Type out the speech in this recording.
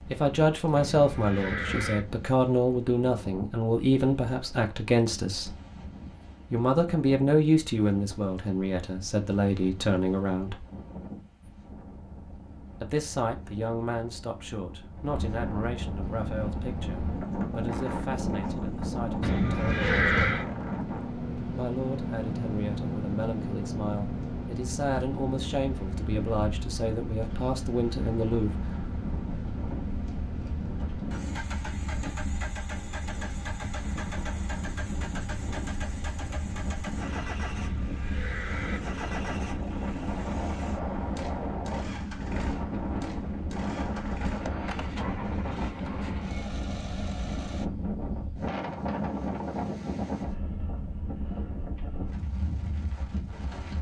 "If I judge for myself, my lord," she said, "the cardinal will do nothing, and will even perhaps act against us." "Your mother can be of no use to you in this world, Henrietta," said the lady, turning around. At this sight the young man stopped short, not in admiration of Raphael's picture, but as if fascinated at the sight of some terrible danger. "My lord," added Henrietta with a melancholy smile, "it is sad and almost shameful to be obliged to say that we have passed the winter in the Louvre."